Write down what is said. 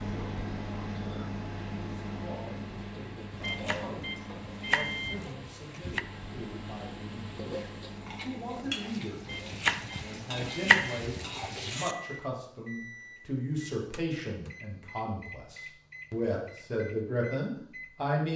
Much accustomed to usurpation and conquest. With, said the Griffin, I mean